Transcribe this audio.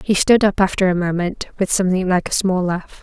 He stood up after a moment, with something like a small laugh.